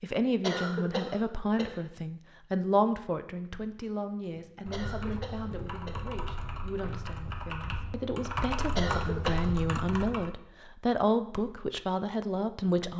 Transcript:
If any of you gentlemen have ever pined for a thing and longed for it during 20 long years and then suddenly found it within your reach, you would understand my feelings. That it was better than something brand new and unmellowed. That old book which Father had loved and which